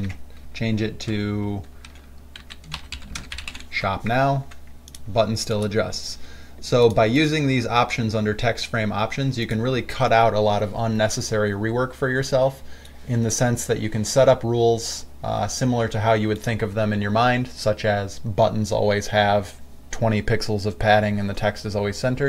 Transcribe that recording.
change it to shop now, button still adjusts. So by using these options under text frame options, you can really cut out a lot of unnecessary rework for yourself, in the sense that you can set up rules similar to how you would think of them in your mind, such as buttons always have 20 pixels of padding and the text is always centered.